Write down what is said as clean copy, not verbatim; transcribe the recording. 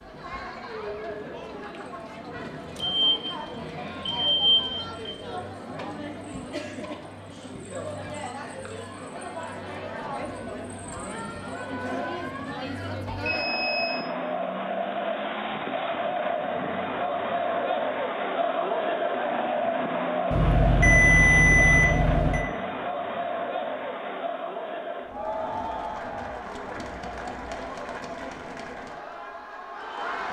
(no speech)